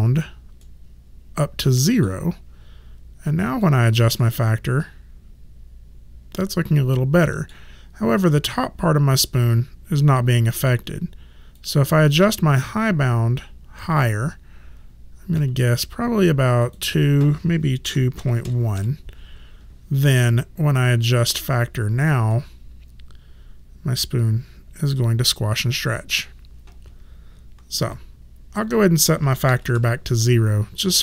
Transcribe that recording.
up to 0. And now when I adjust my factor, that's looking a little better. However, the top part of my spoon is not being affected. So if I adjust my high bound higher, I'm going to guess probably about 2, maybe 2.1. Then when I adjust factor now, my spoon is going to squash and stretch. So I'll go ahead and set my factor back to 0 just